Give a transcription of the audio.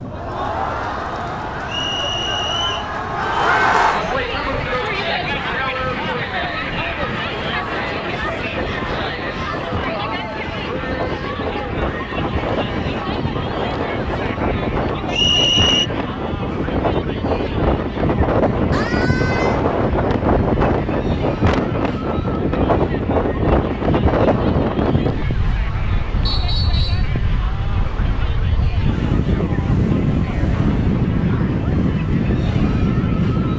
(no speech)